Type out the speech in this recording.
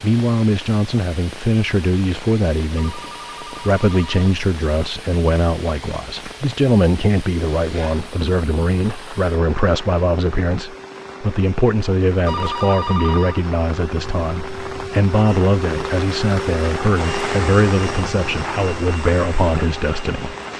Meanwhile, Miss Johnson, having finished her duties for that evening, rapidly changed her dress and went out likewise. "This gentleman can't be the right one," observed the Marine, rather impressed by Bob's appearance. But the importance of the event was far from being recognized at this time, and Bob loved it as he sat there and heard it, had very little conception how it would bear upon his destiny.